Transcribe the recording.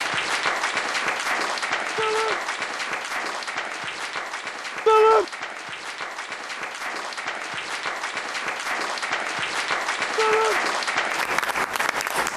(no speech)